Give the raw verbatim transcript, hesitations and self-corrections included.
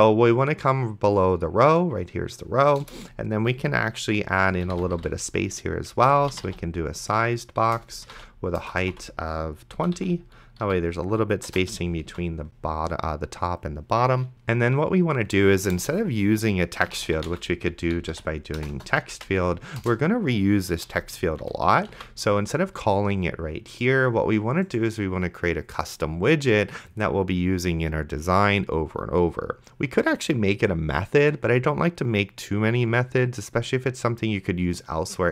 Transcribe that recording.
So we want to come below the row, right here's the row, and then we can actually add in a little bit of space here as well. So we can do a sized box with a height of twenty. That way there's a little bit spacing between the bottom, uh, the top and the bottom. And then what we want to do is, instead of using a text field, which we could do just by doing text field, we're going to reuse this text field a lot. So instead of calling it right here, what we want to do is we want to create a custom widget that we'll be using in our design over and over. We could actually make it a method, but I don't like to make too many methods, especially if it's something you could use elsewhere